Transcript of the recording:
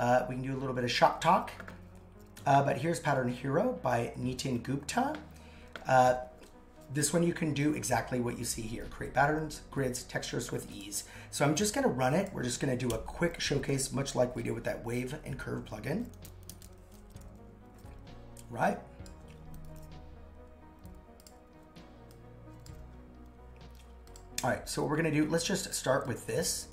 We can do a little bit of shop talk. But here's Pattern Hero by Nitin Gupta. This one you can do exactly what you see here. Create patterns, grids, textures with ease. So I'm just gonna run it. We're just gonna do a quick showcase, much like we did with that Wave and Curve plugin. Right. All right, so what we're gonna do, let's just start with this.